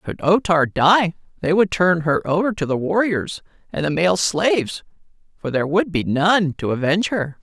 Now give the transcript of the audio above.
If Otard died, they would turn her over to the warriors and the male slaves, for there would be none to avenge her.